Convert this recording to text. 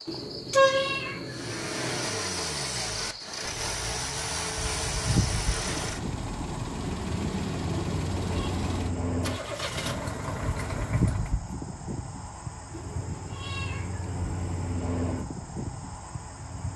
(no speech)